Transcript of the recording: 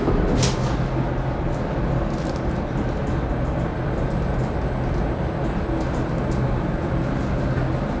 (no speech)